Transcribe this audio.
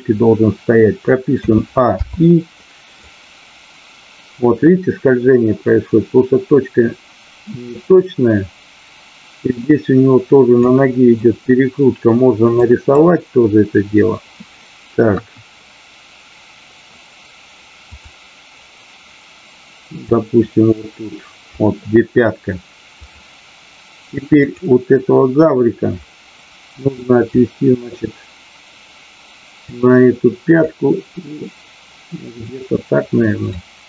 должен стоять, прописан А, И. Вот видите, скольжение происходит, просто точка неточная. И здесь у него тоже на ноге идет перекрутка, можно нарисовать тоже это дело. Так. Допустим, вот тут, вот где пятка. Теперь вот этого гаврика нужно отвести, значит, на эту пятку, где-то так, наверное.